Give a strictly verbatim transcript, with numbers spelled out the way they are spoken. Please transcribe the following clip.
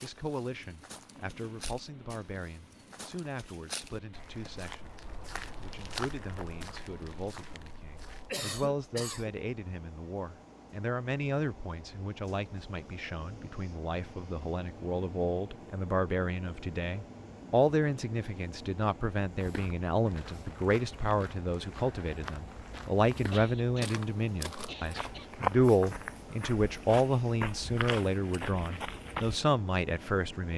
This coalition, after repulsing the barbarian, soon afterwards split into two sections, which included the Hellenes who had revolted from the king, as well as those who had aided him in the war. And there are many other points in which a likeness might be shown between the life of the Hellenic world of old and the barbarian of today. All their insignificance did not prevent there being an element of the greatest power to those who cultivated them, alike in revenue and in dominion, a duel into which all the Hellenes sooner or later were drawn, though some might at first remain